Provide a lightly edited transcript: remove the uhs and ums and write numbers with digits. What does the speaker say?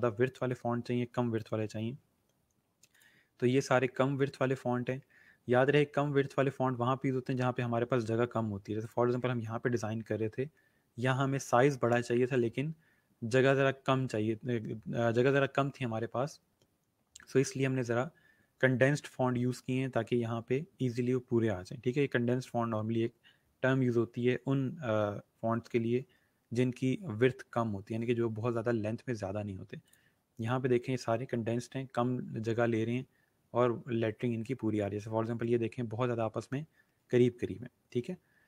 ज़्यादा विड्थ वाले फॉन्ट चाहिए, कम विड्थ वाले चाहिए। तो ये सारे कम विड्थ वाले फॉन्ट हैं। याद रहे कम विड्थ वाले फॉन्ट वहाँ पे यूज़ होते हैं जहाँ पे हमारे पास जगह कम होती है। जैसे फॉर एग्जांपल हम यहाँ पे डिज़ाइन कर रहे थे, यहाँ हमें साइज़ बड़ा चाहिए था लेकिन जगह ज़रा कम चाहिए, जगह ज़रा कम थी हमारे पास, सो इसलिए हमने ज़रा कंडेंस्ड फॉन्ट यूज़ किए हैं ताकि यहाँ पे ईजिली वो पूरे आ जाएँ। ठीक है, ये कंडेंस्ड फॉन्ट नॉर्मली एक टर्म यूज़ होती है उन फॉन्ट्स के लिए जिनकी विड्थ कम होती है, यानी कि जो बहुत ज़्यादा लेंथ में ज़्यादा नहीं होते। यहाँ पे देखें ये सारे कंडेंस्ड हैं, कम जगह ले रहे हैं और लेटरिंग इनकी पूरी आ रही है। फॉर एग्जांपल ये देखें बहुत ज़्यादा आपस में करीब करीब है। ठीक है,